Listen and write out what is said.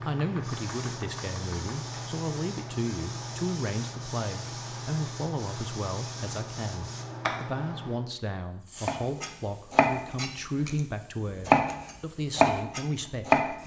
I know you're pretty good at this game, Moody, so I'll leave it to you to arrange the play, and will follow up as well as I can." The bars once down, the whole flock will come trooping back to earth, of the esteem and respect